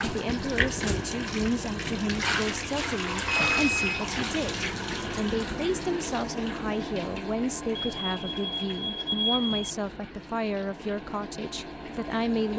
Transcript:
The emperor sent 2 grooms after him to go stealthily and see what he did, and they placed themselves on a high hill whence they could have a good view. I warm myself at the fire of your cottage, that I may